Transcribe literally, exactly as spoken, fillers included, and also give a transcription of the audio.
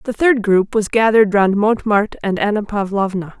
The third group was gathered round Montmartre and Anna Pavlovna.